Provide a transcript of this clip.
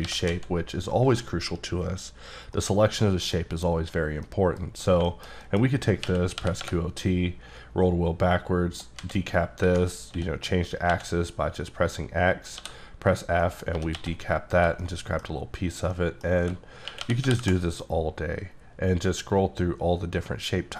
shape, which is always crucial to us. The selection of the shape is always very important. So, and we could take this, press QOT, roll the wheel backwards, decap this, change the axis by just pressing X, press F, and we've decapped that and just grabbed a little piece of it. And you could just do this all day and just scroll through all the different shape types.